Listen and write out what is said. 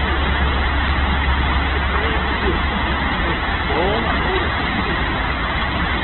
(no speech)